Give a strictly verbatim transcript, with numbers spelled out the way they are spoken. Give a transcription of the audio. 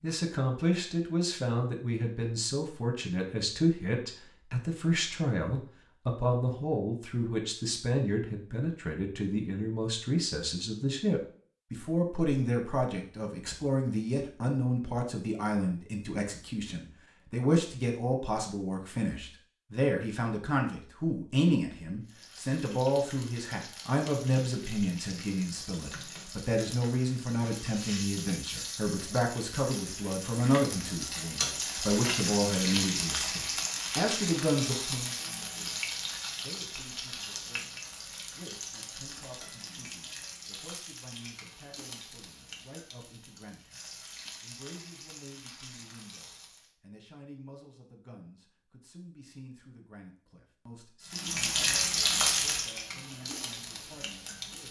This accomplished, it was found that we had been so fortunate as to hit, at the first trial, upon the hole through which the Spaniard had penetrated to the innermost recesses of the ship. Before putting their project of exploring the yet unknown parts of the island into execution, they wished to get all possible work finished. There he found a convict who, aiming at him, sent a ball through his hat. "I am of Neb's opinion," said Gideon Spilett, "but that is no reason for not attempting the adventure." Herbert's back was covered with blood from another contused wound, by which the ball had immediately escaped. After the guns of they were three pieces of wood, which, with Pencroft and Phoebe, were hoisted by means of tackle and footing right up into granite. Embrasures were made between the windows, and the shining muzzles of the guns could soon be seen through the granite cliff. Most